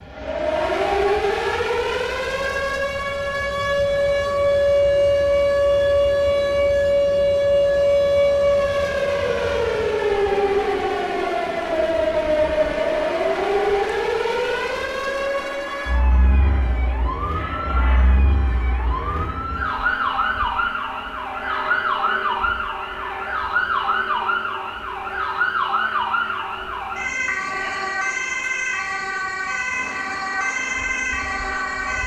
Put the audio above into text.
(no speech)